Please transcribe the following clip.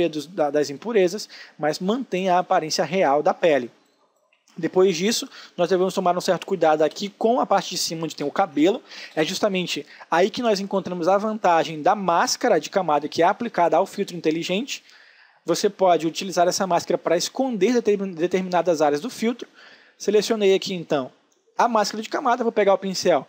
das impurezas, mas mantém a aparência real da pele. Depois disso, nós devemos tomar um certo cuidado aqui com a parte de cima onde tem o cabelo. É justamente aí que nós encontramos a vantagem da máscara de camada que é aplicada ao filtro inteligente. Você pode utilizar essa máscara para esconder determinadas áreas do filtro. Selecionei aqui então a máscara de camada, vou pegar o pincel